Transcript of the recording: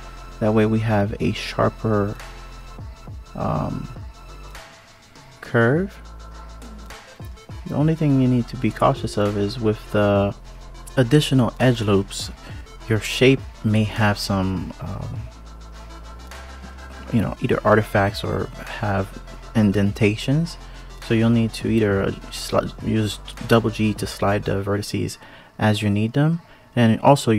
That way we have a sharper curve. The only thing you need to be cautious of is with the additional edge loops, your shape may have some you know, either artifacts or have indentations, so you'll need to either use double G to slide the vertices as you need them, and also